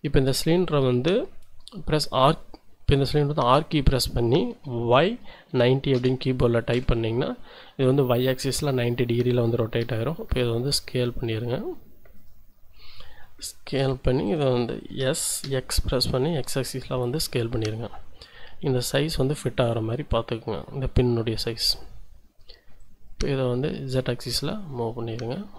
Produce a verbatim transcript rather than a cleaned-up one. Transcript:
இப்போ இந்த சிலிண்டரை வந்து ப்ரெஸ் ஆர் இப்போ இந்த சிலிண்டர் வந்து ஆர் கீ ப்ரெஸ் பண்ணி ஒய் நைன்ட்டி அப்படின்னு கீபோர்டில் டைப் பண்ணிங்கன்னா இது வந்து ஒய் ஆக்சிஸில் நைன்ட்டி டிகிரியில் வந்து ரொட்டேட் ஆகிரும். இப்போ இதை வந்து ஸ்கேல் பண்ணிடுங்க. ஸ்கேல் பண்ணி இதை வந்து எஸ் எக்ஸ் ப்ரெஸ் பண்ணி எக்ஸ் ஆக்சிஸில் வந்து ஸ்கேல் பண்ணிடுங்க. இந்த சைஸ் வந்து ஃபிட் ஆகிற மாதிரி பார்த்துக்குங்க, இந்த பின்னுடைய சைஸ். இப்போ இதை வந்து இசட் ஆக்சிஸில் மூவ் பண்ணிடுங்க.